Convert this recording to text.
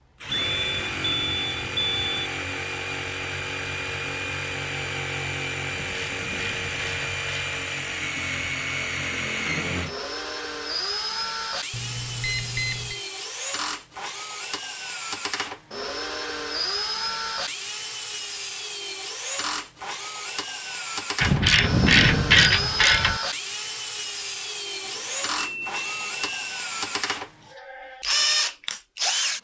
(no speech)